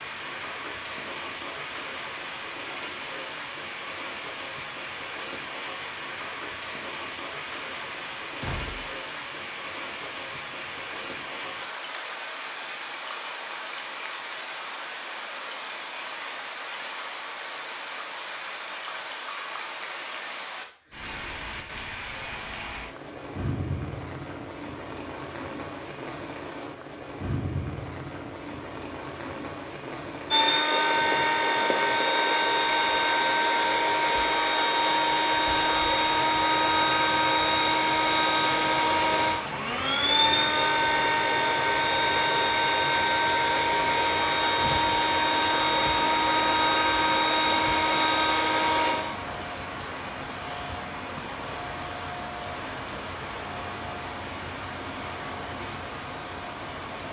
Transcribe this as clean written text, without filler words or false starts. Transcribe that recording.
(no speech)